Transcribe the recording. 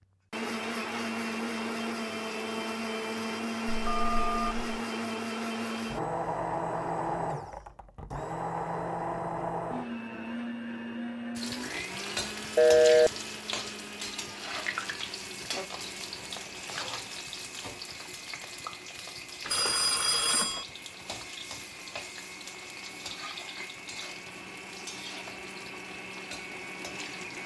(no speech)